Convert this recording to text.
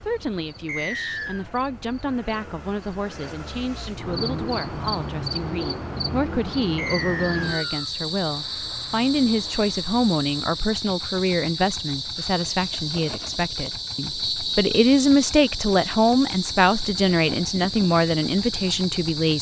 Certainly, if you wish. And the frog jumped on the back of one of the horses and changed into a little dwarf, all dressed in green. Nor could he, overruling her against her will, find in his choice of homeowning or personal career investment the satisfaction he had expected. But it is a mistake to let home and spouse degenerate into nothing more than an invitation to be lazy.